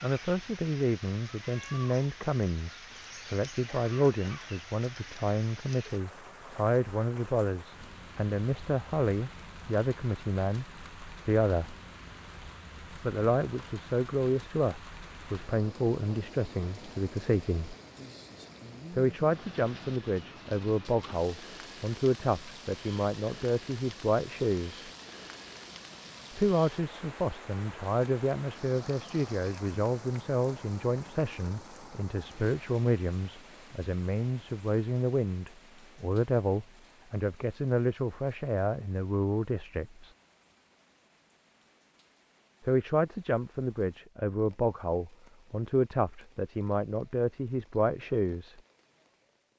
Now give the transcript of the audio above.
On the first of these evenings, a gentleman named Cummings, selected by the audience as one of the tying committee, tied one of the dollars, and a Mr. Hulley, the other committee man, the other. But the light which was so glorious to us was painful and distressing to the Kosekin. So he tried to jump from the bridge over a bog hole onto a tuft that he might not dirty his bright shoes. 2 artists of Boston, tired of the atmosphere of their studios, resolved themselves in joint session into spiritual mediums as a means of raising the wind, or the devil, and of getting a little fresh air in the rural districts. So he tried to jump from the bridge over a bog hole onto a tuft that he might not dirty his bright shoes.